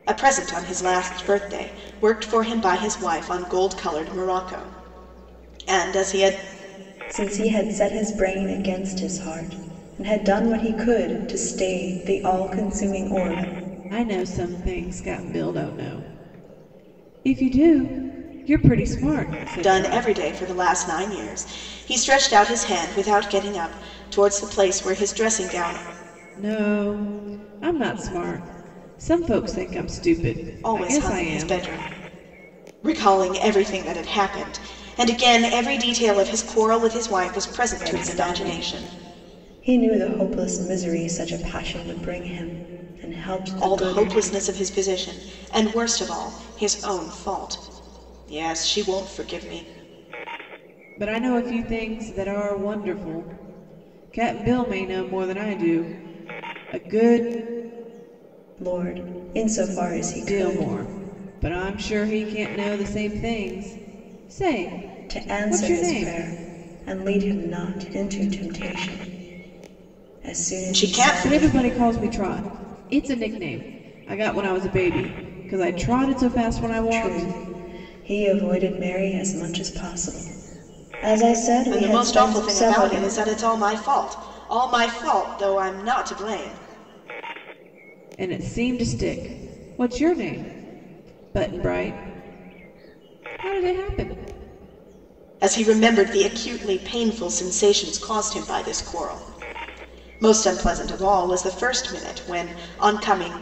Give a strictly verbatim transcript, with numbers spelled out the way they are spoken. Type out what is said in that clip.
a present on his last birthday, worked for him by his wife on gold-colored morocco. And as he had, since he had set his brain against his heart, and had done what he could to stay the all-consuming orb. I know some things Scott and Bill don't know. If you do, you're pretty smart. Done every day for the last nine years, he stretched out his hand without getting up towards the place where his dressing gown. No, I'm not smart. Some folks think I'm stupid. Always hung in his bedroom, recalling everything that had happened, and again every detail of his quarrel with his wife was present to his imagination. He knew the hopeless misery such a passion would bring him, and helped all the hopelessness of his position, and worst of all, his own fault. Yes, she won't forgive me. But I know a few things that are wonderful. Captain Bill may know more than I do. A good Lord, insofar as he deal could. more, but I'm sure he can't know the same things. Say, to answer his name? prayer, and lead him not into temptation. As soon as she can't. But everybody calls me Trot. It's a nickname I got when I was a baby, because I trotted so fast when I walked. True. He avoided Mary as much as possible. As I said, and we the had most awful thing about it is that it's all my fault. All my fault, though I'm not to blame. And it seemed to stick. What's your name? Button Bright. How did it happen? As he remembered the acutely painful sensations caused him by this quarrel. Most unpleasant of all was the first minute when, on coming